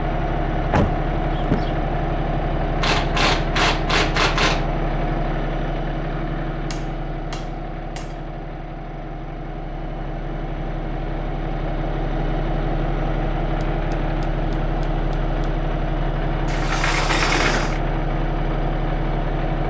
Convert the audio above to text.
(no speech)